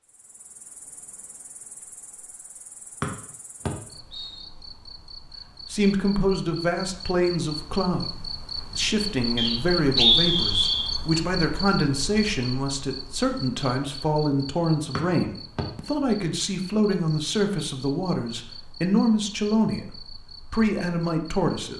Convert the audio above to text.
seemed composed of vast plains of cloud, shifting and variable vapors, which by their condensation must at certain times fall in torrents of rain. I thought I could see floating on the surface of the waters enormous chelonia, pre-Adamite tortoises,